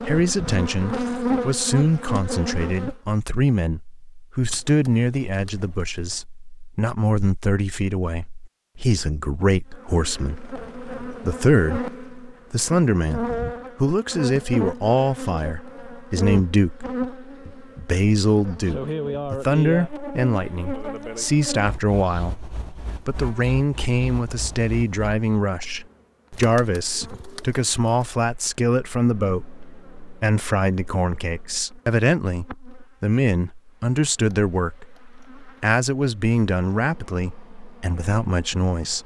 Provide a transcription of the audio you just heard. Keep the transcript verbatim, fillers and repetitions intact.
Harry's attention was soon concentrated on three men who stood near the edge of the bushes, not more than thirty feet away. "He's a great horseman." The third, the slender man, who looks as if he were all fire, is named Duke. Basil Duke. So here we are. The thunder the, uh, and lightning ceased after a while, but the rain came with a steady driving rush. Jarvis took a small flat skillet from the boat and fried the corn cakes. Evidently, the men understood their work, as it was being done rapidly and without much noise.